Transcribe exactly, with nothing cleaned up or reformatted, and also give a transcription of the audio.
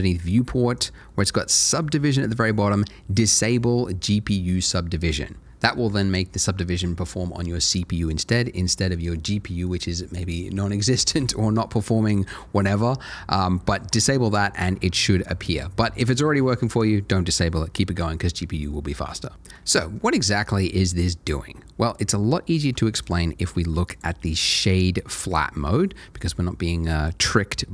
underneath viewport, where it's got subdivision at the very bottom, disable G P U subdivision. That will then make the subdivision perform on your C P U instead, instead of your G P U, which is maybe non-existent or not performing whatever. Um, but disable that and it should appear. But if it's already working for you, don't disable it. Keep it going because G P U will be faster. So what exactly is this doing? Well, it's a lot easier to explain if we look at the shade flat mode, because we're not being uh, tricked